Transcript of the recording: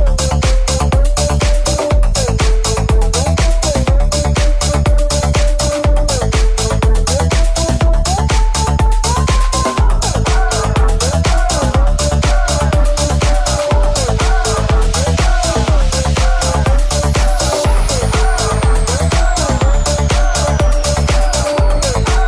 (no speech)